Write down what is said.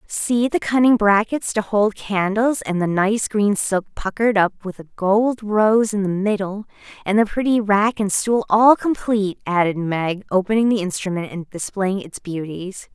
See the cunning brackets to hold candles and the nice green silk puckered up with a gold rose in the middle and the pretty rack and stool all complete, added Meg, opening the instrument and displaying its beauties.